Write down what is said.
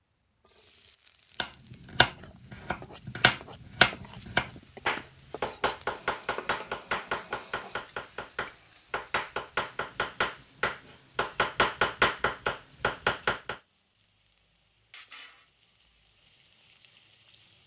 (no speech)